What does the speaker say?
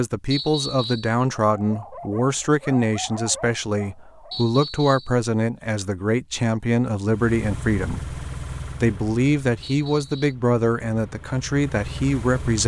as the peoples of the downtrodden, war-stricken nations especially, who look to our president as the great champion of liberty and freedom. They believe that he was the big brother and that the country that he represents